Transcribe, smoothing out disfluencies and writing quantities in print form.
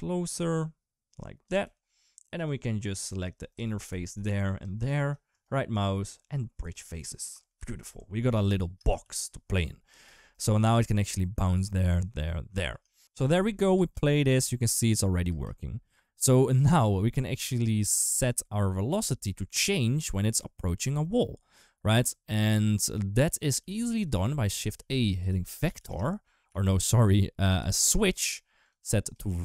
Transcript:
closer like that. And then we can just select the interface there and there, right mouse and bridge faces. Beautiful. We got a little box to play in. So now it can actually bounce there, there, there. So there we go. We play this. You can see it's already working. So now we can actually set our velocity to change when it's approaching a wall, right? And that is easily done by Shift A, hitting vector, or no, sorry, a switch set to